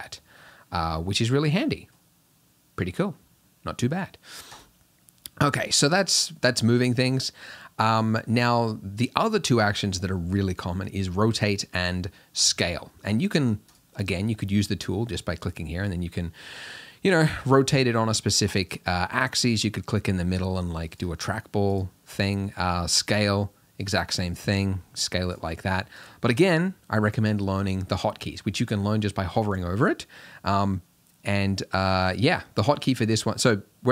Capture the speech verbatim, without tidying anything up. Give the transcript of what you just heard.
that, uh, which is really handy. Pretty cool. Not too bad. Okay, so that's that's moving things. Um, now, the other two actions that are really common is rotate and scale. And you can, again, you could use the tool just by clicking here, and then you can, you know, rotate it on a specific uh, axis. You could click in the middle and like do a trackball thing. Uh, scale, exact same thing. Scale it like that. But again, I recommend learning the hotkeys, which you can learn just by hovering over it. Um, and uh, yeah, the hotkey for this one. So